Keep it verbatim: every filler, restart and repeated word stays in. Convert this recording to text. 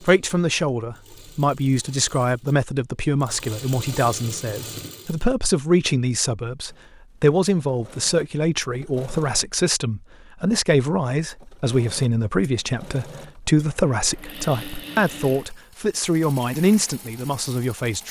Reach from the shoulder might be used to describe the method of the pure muscular in what he does and says. For the purpose of reaching these suburbs, there was involved the circulatory or thoracic system, and this gave rise, as we have seen in the previous chapter, to the thoracic type. Bad thought flits through your mind and instantly the muscles of your face